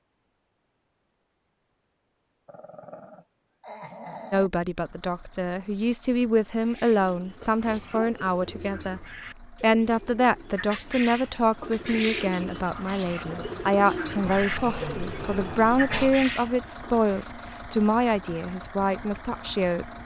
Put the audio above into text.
Nobody but the doctor, who used to be with him alone, sometimes for an hour together. And after that the doctor never talked with me again about my lady. I asked him very softly, for the brown appearance of it spoiled, to my idea, his white mustachio.